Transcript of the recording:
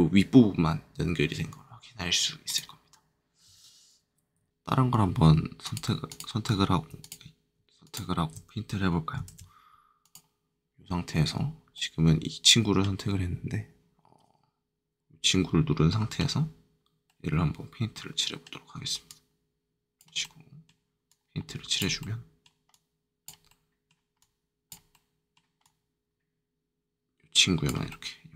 윗부분만 연결이 된 걸 확인할 수 있을 겁니다. 다른 걸 한번 선택을 하고 페인트를 해볼까요? 이 상태에서 지금은 이 친구를 선택을 했는데 이 친구를 누른 상태에서 얘를 한번 페인트를 칠해보도록 하겠습니다. 그리고 페인트를 칠해주면 이 친구에만 이렇게